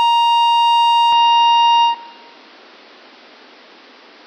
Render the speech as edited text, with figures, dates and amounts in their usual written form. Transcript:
(no speech)